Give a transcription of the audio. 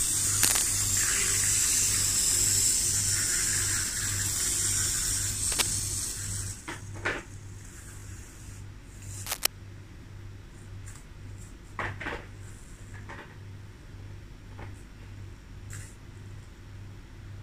(no speech)